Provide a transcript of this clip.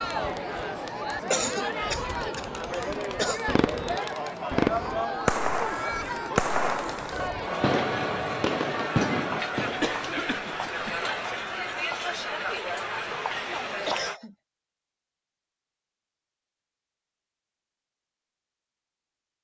(no speech)